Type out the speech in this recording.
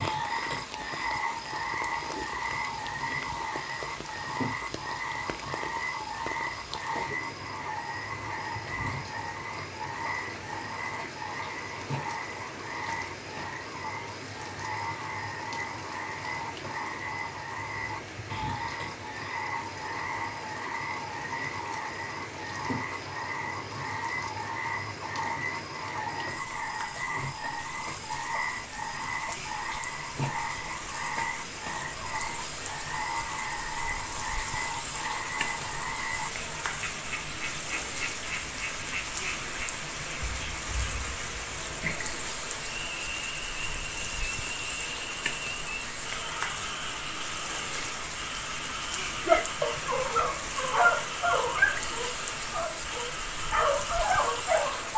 (no speech)